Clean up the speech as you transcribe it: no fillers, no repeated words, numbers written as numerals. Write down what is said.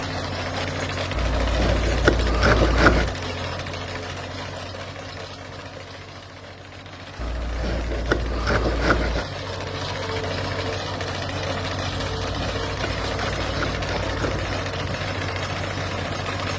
(no speech)